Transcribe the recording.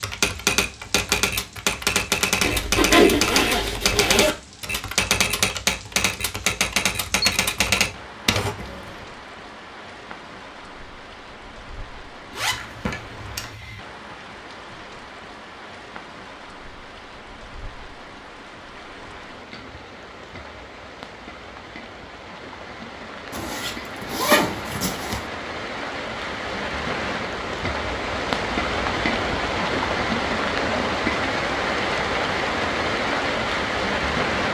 (no speech)